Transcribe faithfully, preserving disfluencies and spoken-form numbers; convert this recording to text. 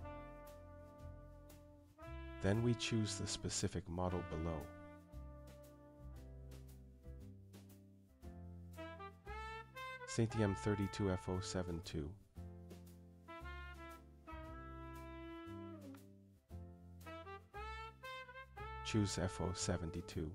Then we choose the specific model below. Saint-M thirty-two F zero seven two. Choose F zero seven two.